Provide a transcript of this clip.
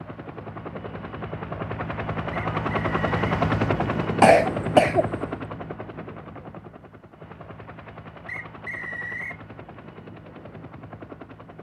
(no speech)